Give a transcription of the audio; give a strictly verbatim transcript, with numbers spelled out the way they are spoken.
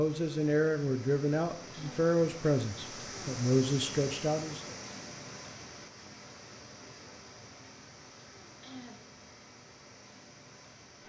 Moses and Aaron were driven out from Pharaoh's presence, but Moses stretched out his